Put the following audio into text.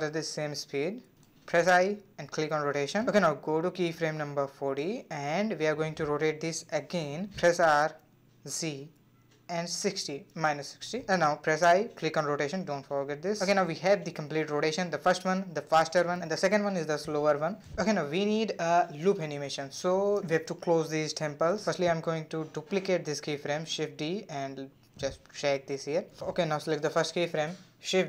at the same speed. Press I and click on rotation. Okay, now go to keyframe number 40 and we are going to rotate this again. Press R, Z and 60, minus 60. And now press I, click on rotation, don't forget this. Okay, now we have the complete rotation. The first one, the faster one, and the second one is the slower one. Okay, now we need a loop animation. So we have to close these temples. Firstly, I'm going to duplicate this keyframe, Shift D and just drag this here. Okay, now select the first keyframe, Shift